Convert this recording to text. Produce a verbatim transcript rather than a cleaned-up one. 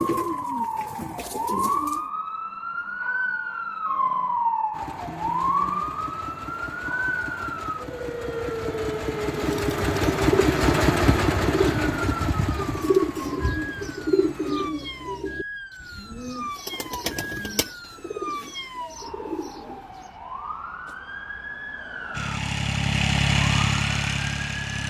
(no speech)